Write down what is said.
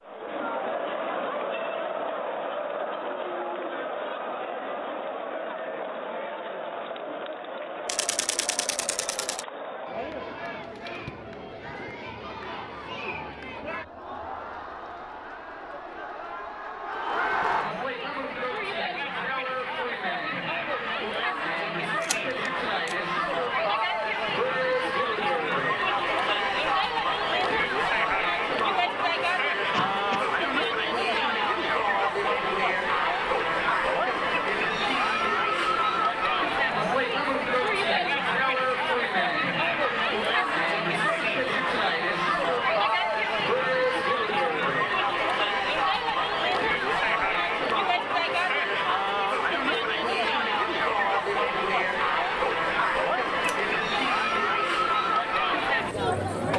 (no speech)